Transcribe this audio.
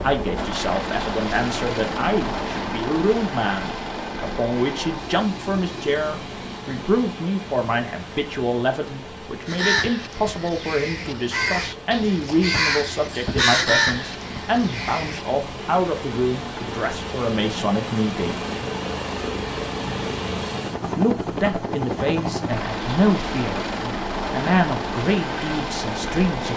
I get the self-evident answer that I should be a rude man, upon which he jumped from his chair, reproved me for my habitual levity, which made it impossible for him to discuss any reasonable subject in my presence, and bounced off out of the room to dress for a Masonic meeting. Look death in the face and have no fear. A man of great deeds and strange